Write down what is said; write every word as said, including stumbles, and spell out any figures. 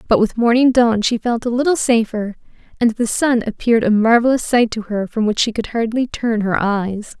But with morning dawn she felt a little safer, and the sun appeared a marvelous sight to her from which she could hardly turn her eyes.